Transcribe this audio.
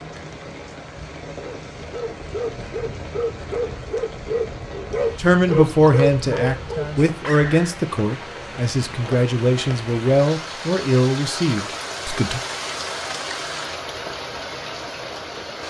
Determined beforehand to act with or against the court, as his congratulations were well or ill received. It's good.